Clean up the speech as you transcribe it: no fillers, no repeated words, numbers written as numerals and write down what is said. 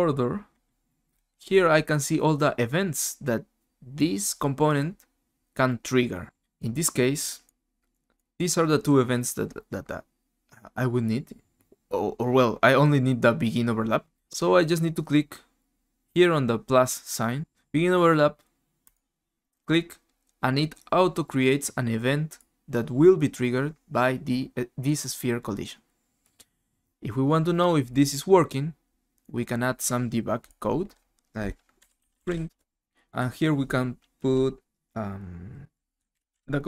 further, here I can see all the events that this component can trigger. In this case, these are the two events that I would need. Or well, I only need the begin overlap. So I just need to click here on the plus sign, begin overlap, click, and it auto creates an event that will be triggered by this sphere collision. If we want to know if this is working, we can add some debug code like print, and here we can put the